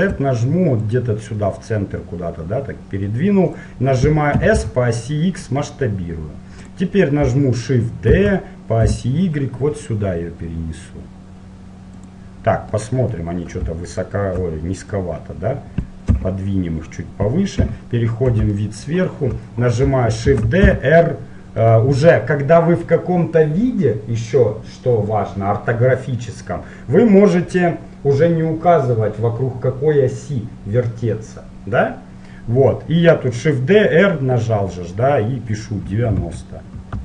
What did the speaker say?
Нажму вот где-то сюда в центр куда-то, да, так передвинул. Нажимаю S, по оси X масштабирую. Теперь нажму Shift-D, по оси Y вот сюда ее перенесу. Так, посмотрим, они что-то высоко, ой, низковато, да. Подвинем их чуть повыше. Переходим в вид сверху. Нажимаю Shift-D, R. Уже когда вы в каком-то виде, еще что важно, ортографическом, вы можете уже не указывать, вокруг какой оси вертеться, да? Вот, и я тут Shift-D, R нажал же, да, и пишу 90.